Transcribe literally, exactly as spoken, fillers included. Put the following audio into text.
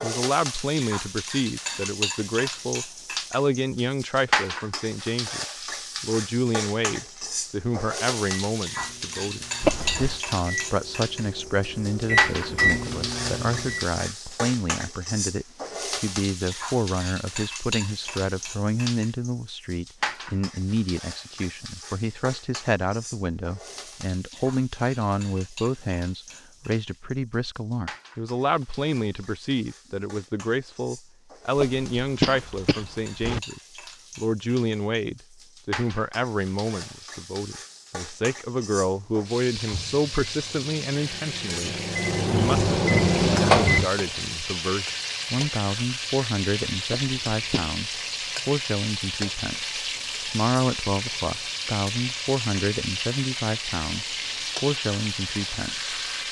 was allowed plainly to perceive that it was the graceful, elegant young trifler from Saint James's, Lord Julian Wade, to whom her every moment was devoted. This taunt brought such an expression into the face of Nicholas that Arthur Gride plainly apprehended it to be the forerunner of his putting his threat of throwing him into the street in immediate execution, for he thrust his head out of the window, and, holding tight on with both hands, raised a pretty brisk alarm. He was allowed plainly to perceive that it was the graceful, elegant young trifler from Saint James's, Lord Julian Wade, to whom her every moment was devoted. For the sake of a girl who avoided him so persistently and intentionally, he must have never regarded him with aversion. One thousand four hundred and seventy-five pounds, four shillings and threepence. Tomorrow at twelve o'clock. Thousand four hundred and seventy-five pounds, four shillings and threepence.